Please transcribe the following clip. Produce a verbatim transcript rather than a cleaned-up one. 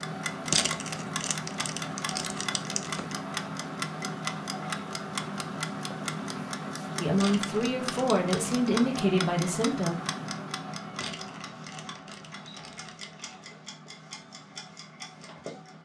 Among three or four that seemed indicated by the symptom.